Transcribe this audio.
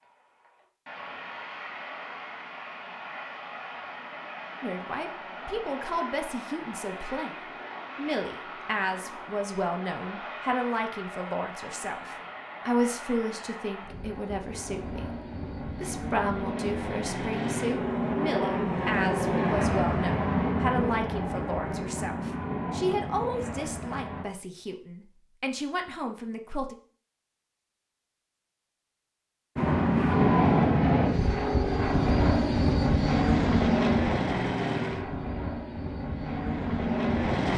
Why people called Bessie Houghton so plain? Millie, as was well known, had a liking for Lawrence herself. I was foolish to think it would ever suit me. Miss Brown will do for a spring suit. Millie, as was well known, had a liking for Lawrence herself. She had always disliked Bessie Houghton, and she went home from the quilting.